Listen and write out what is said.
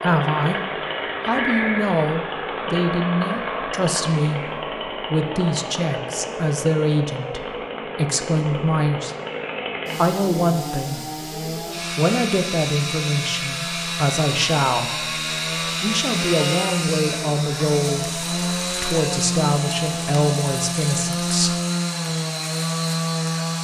Have I? How do you know they didn't trust me with these checks as their agent? Exclaimed Myers. I know one thing. When I get that information, as I shall, we shall be a long way on the road towards establishing Elmore's innocence.